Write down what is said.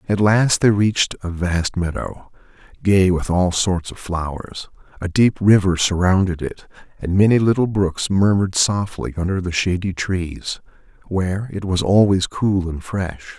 At last they reached a vast meadow, gay with all sorts of flowers. A deep river surrounded it, and many little brooks murmured softly under the shady trees, where it was always cool and fresh.